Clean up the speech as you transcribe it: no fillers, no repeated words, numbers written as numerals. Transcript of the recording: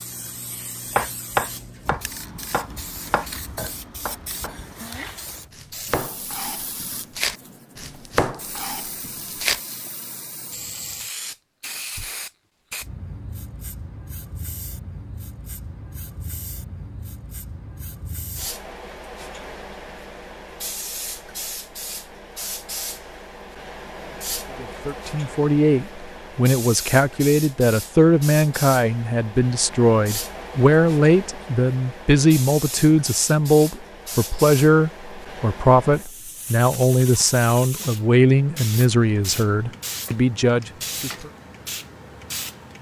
1348, when it was calculated that a third of mankind had been destroyed, where late the busy multitudes assembled for pleasure or profit, now only the sound of wailing and misery is heard. To be judged.